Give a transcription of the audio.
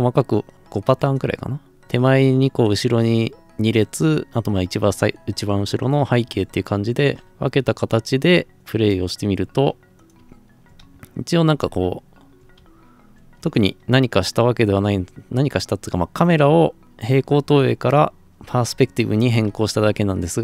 細かく5パターンくらいかな。手前2個、後ろに2列、あと一番後ろの背景っていう感じで分けた形でプレイをしてみると、一応特に何かしたわけではない、何かしたっていうか、カメラを平行投影からパースペクティブに変更しただけなんです